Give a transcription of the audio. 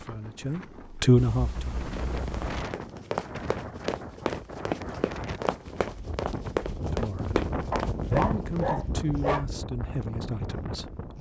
furniture, 2.5 tons. Then we come to the two last and heaviest items,